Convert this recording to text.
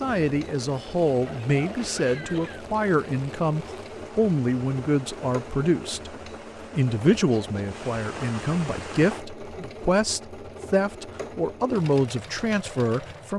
society as a whole may be said to acquire income only when goods are produced. Individuals may acquire income by gift, bequest, theft, or other modes of transfer from